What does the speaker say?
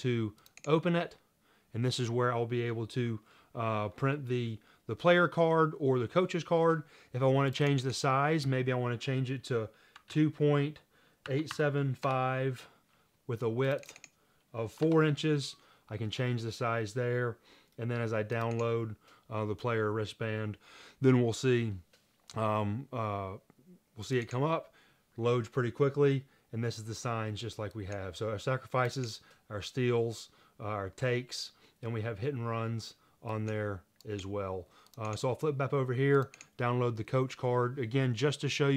to open it, and this is where I'll be able to print the player card or the coach's card. If I want to change the size, maybe I want to change it to 2.875 with a width of 4 inches. I can change the size there, and then as I download the player wristband, then we'll see it come up, loads pretty quickly, and this is the signs just like we have. So our sacrifices, our steals, our takes, and we have hit and runs on there as well. So I'll flip back over here, download the coach card again just to show you